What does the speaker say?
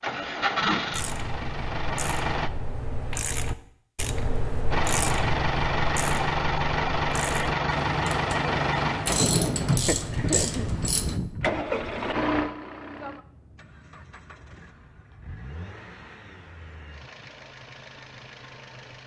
(no speech)